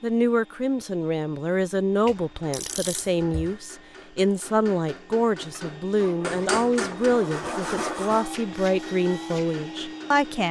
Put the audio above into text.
The newer crimson rambler is a noble plant for the same use, in sunlight gorgeous of bloom and always brilliant with its glossy bright green foliage. I can't